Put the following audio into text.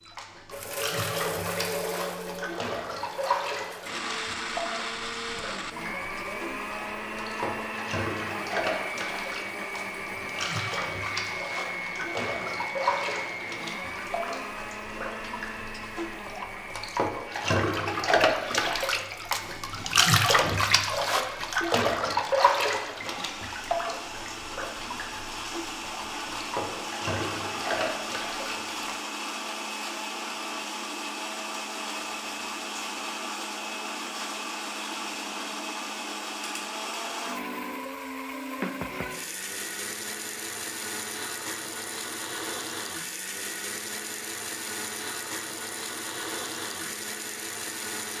(no speech)